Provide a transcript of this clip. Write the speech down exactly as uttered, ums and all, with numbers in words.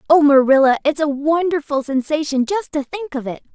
Oh, Marilla, it's a wonderful sensation just to think of it.